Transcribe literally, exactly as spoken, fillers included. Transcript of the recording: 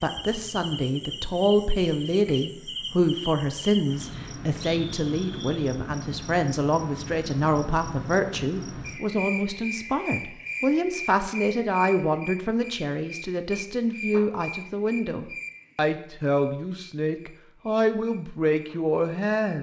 But this Sunday the tall pale lady, who for her sins essayed to lead William and his friends along the straight and narrow path of virtue, was almost inspired. William's fascinated eye wandered from the cherries to the distant view out of the window. "I tell you, Snake, I will break your hand."